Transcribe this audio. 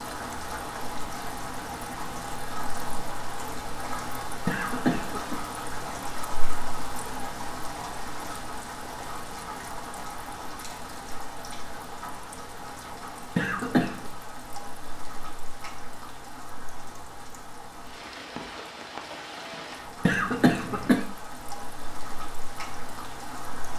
(no speech)